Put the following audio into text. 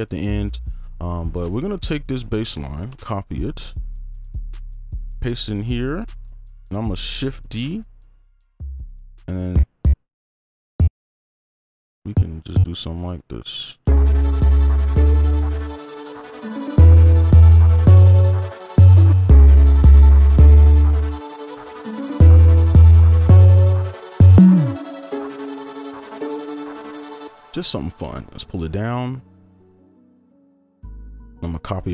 at the end. But we're gonna take this baseline, copy it, paste in here, and I'm gonna Shift D, and then we can just do something like this. Just something fun. Let's pull it down. I'm gonna copy